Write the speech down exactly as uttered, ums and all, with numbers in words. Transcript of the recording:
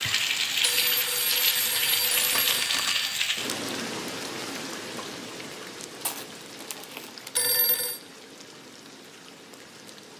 (no speech)